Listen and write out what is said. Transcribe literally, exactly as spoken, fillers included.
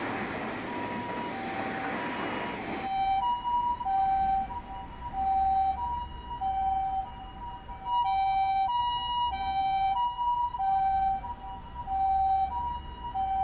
(no speech)